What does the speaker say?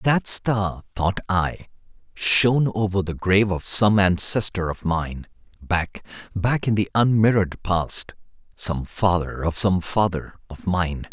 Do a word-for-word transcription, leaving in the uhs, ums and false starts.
That star, thought I, shone over the grave of some ancestor of mine, back, back in the unmirrored past, some father of some father of mine.